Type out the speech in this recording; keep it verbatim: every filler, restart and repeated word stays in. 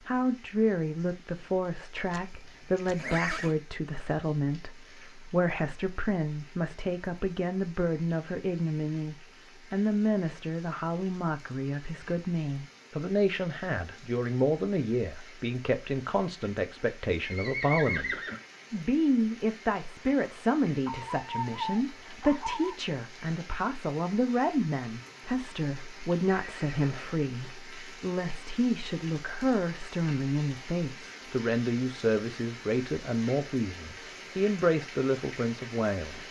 How dreary looked the forest track that led backward to the settlement, where Hester Prynne must take up again the burden of her ignominy, and the minister the hollow mockery of his good name. For the nation had, during more than a year, been kept in constant expectation of a parliament. Be, if thy spirit summoned thee to such a mission, the teacher and apostle of the red men. Hester would not set him free, lest he should look her sternly in the face. To render you services greater and more pleasing, he embraced the little Prince of Wales,